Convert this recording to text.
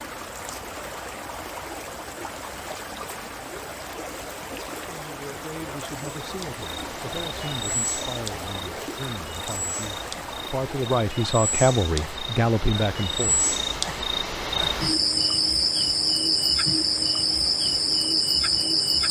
We should never see again. The whole scene was inspired by the extreme point of view. Far to the right, we saw cavalry galloping back and forth.